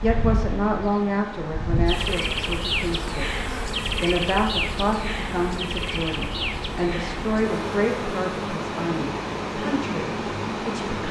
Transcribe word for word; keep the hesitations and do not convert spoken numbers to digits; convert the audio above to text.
Yet was it not long afterward when Achelous received the priesthood, then Abathar crossed the fountains of Jordan, and destroyed a great part of his army, country, which